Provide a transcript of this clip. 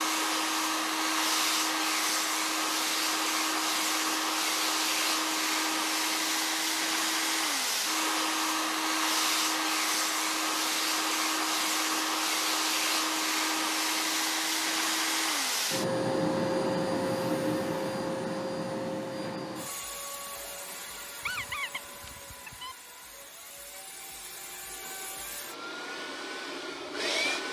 (no speech)